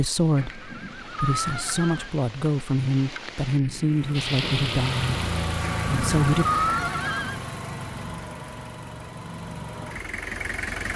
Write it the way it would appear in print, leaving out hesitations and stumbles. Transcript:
his sword, but he saw so much blood go from him that him seemed he was likely to die, and so he did.